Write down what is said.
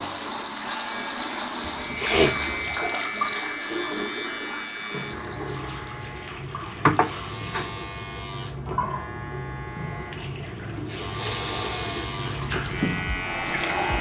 (no speech)